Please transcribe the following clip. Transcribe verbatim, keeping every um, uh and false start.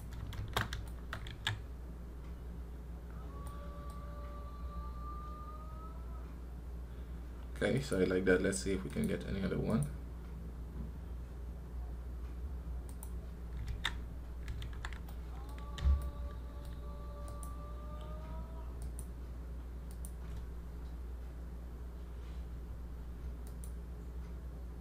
Okay, so I like that. Let's see if we can get any other one.